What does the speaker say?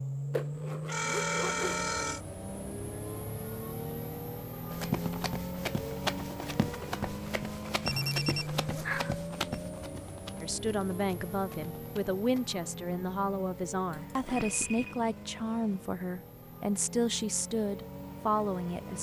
Stood on the bank above him, with a Winchester in the hollow of his arm. Path had a snake-like charm for her, and still she stood, following it as